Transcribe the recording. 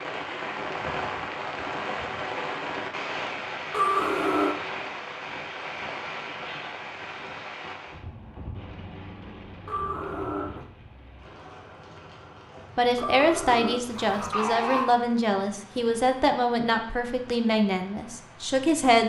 But if Aristides the Just was ever in love and jealous, he was at that moment not perfectly magnanimous, shook his head,